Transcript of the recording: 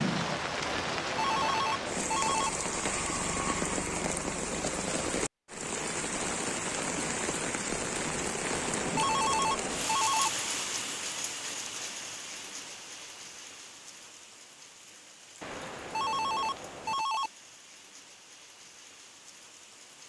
(no speech)